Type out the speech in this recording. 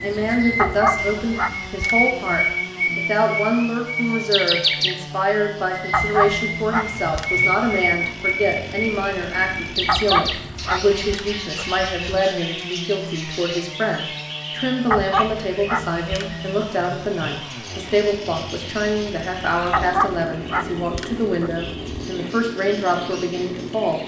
A man who could thus open his whole heart, without one lurking reserve, inspired by consideration for himself, was not a man to forget any minor act of concealment of which his weakness might have led him to be guilty toward his friend. He trimmed the lamp on the table beside him, and looked out at the night. The stable clock was chiming the half hour past 11 as he walked to the window, and the first raindrops were beginning to fall.